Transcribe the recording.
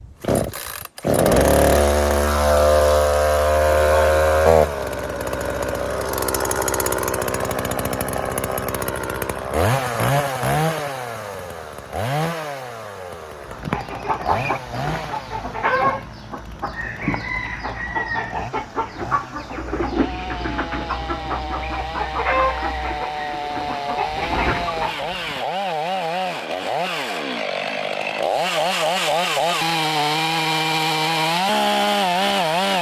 (no speech)